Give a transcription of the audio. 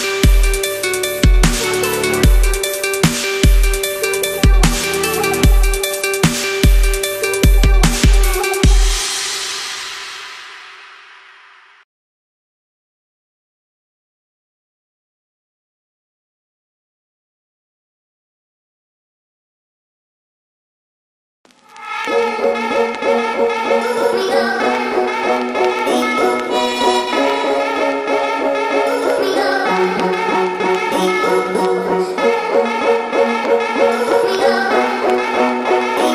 (no speech)